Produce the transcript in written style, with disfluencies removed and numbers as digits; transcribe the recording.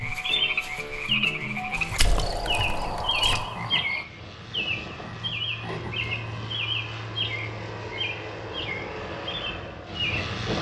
(no speech)